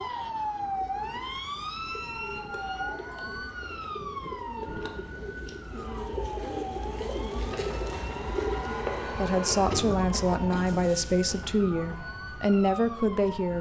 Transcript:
that had sought Sir Launcelot nigh by the space of 2 year, and never could they hear